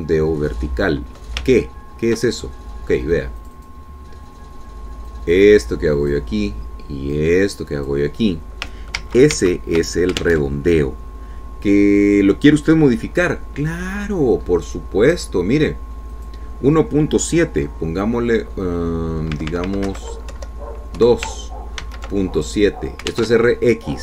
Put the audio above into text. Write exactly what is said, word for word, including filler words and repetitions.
ondeo vertical. ¿Qué? ¿Qué es eso? Ok, vea. Esto que hago yo aquí y esto que hago yo aquí. Ese es el redondeo. ¿Que lo quiere usted modificar? Claro, por supuesto. Mire, uno punto siete, pongámosle, um, digamos, dos punto siete. Esto es R X.